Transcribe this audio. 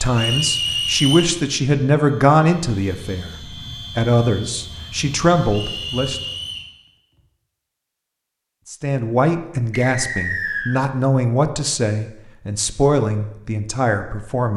times, she wished that she had never gone into the affair. At others, she trembled lest stand white and gasping, not knowing what to say, and spoiling the entire performance.